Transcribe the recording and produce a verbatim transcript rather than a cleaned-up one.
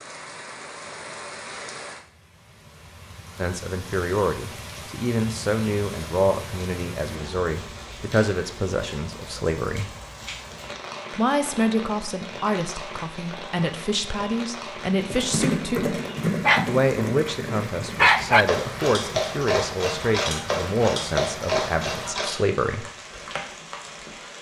sense of inferiority to even so new and raw a community as Missouri because of its possessions of slavery. Why is Smerdyakov's an artist at coffee, and at fish patties, and at fish soup too? The way in which the contest was decided affords a curious illustration of the moral sense of the advocates of slavery.